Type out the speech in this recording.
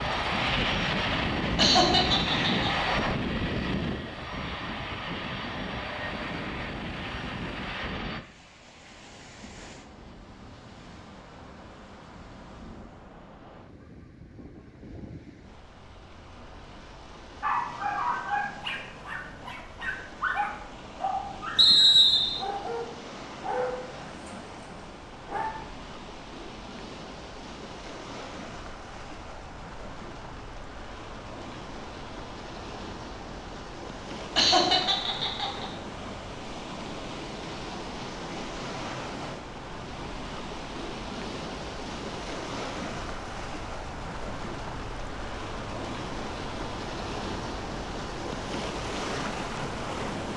(no speech)